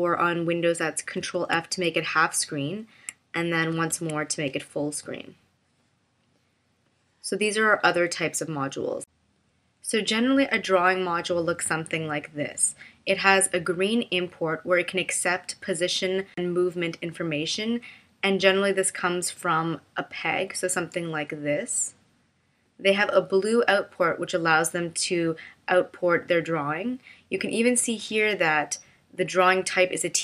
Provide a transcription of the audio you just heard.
or on Windows that's Control F to make it half screen, and then once more to make it full screen. So these are our other types of modules. So generally a drawing module looks something like this. It has a green import where it can accept position and movement information, and generally this comes from a peg, so something like this. They have a blue output which allows them to output their drawing. You can even see here that the drawing type is a